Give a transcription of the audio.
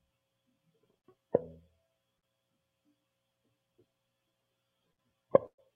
(no speech)